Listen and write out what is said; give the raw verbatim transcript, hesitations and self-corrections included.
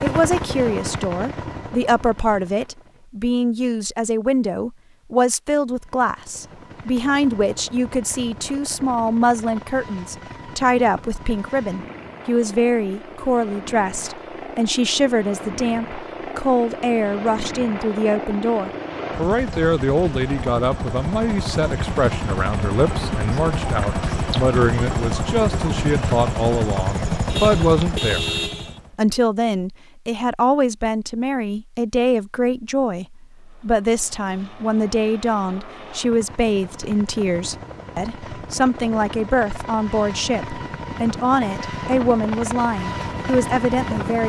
It was a curious door. The upper part of it, being used as a window, was filled with glass, behind which you could see two small muslin curtains tied up with pink ribbon. He was very poorly dressed, and she shivered as the damp, cold air rushed in through the open door. Right there, the old lady got up with a mighty set expression around her lips and marched out, muttering that it was just as she had thought all along. Bud wasn't there. Until then, it had always been to Mary a day of great joy. But this time, when the day dawned, she was bathed in tears. Something like a berth on board ship, and on it a woman was lying, who was evidently very